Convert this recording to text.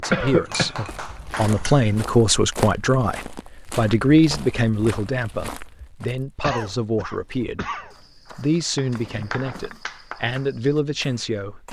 appearance. On the plain, the course was quite dry. By degrees, it became a little damper. Then puddles of water appeared. These soon became connected, and at Villa Vicencio,